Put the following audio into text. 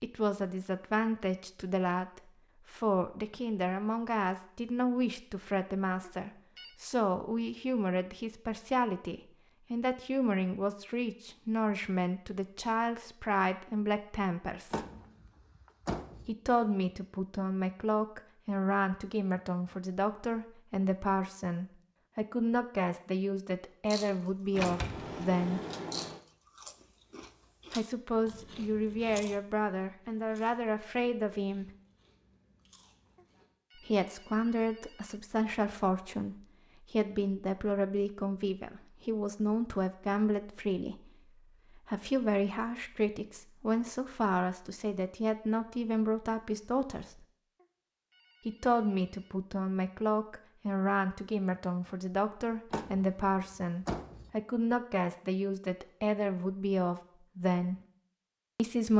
It was a disadvantage to the lad, for the kinder among us did not wish to fret the master, so we humoured his partiality, and that humouring was rich nourishment to the child's pride and black tempers. He told me to put on my cloak and run to Gimmerton for the doctor and the parson. I could not guess the use that ever would be of then. I suppose you revere your brother and are rather afraid of him. He had squandered a substantial fortune. He had been deplorably convivial. He was known to have gambled freely. A few very harsh critics went so far as to say that he had not even brought up his daughters. He told me to put on my cloak and run to Gimmerton for the doctor and the parson. I could not guess the use that either would be of then. Mrs.